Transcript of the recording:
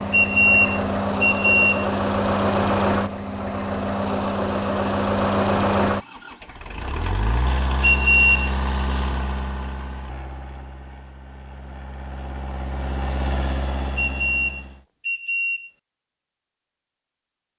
(no speech)